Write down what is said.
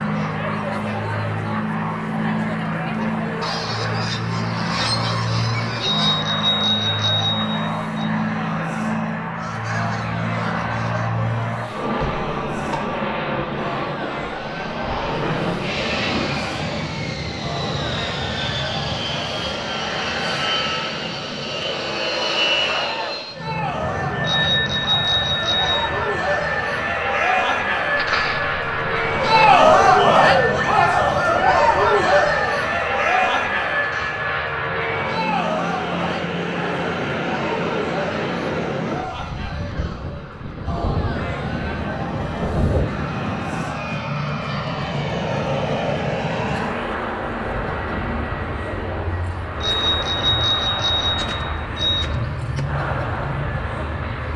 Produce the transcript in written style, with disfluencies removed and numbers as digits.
(no speech)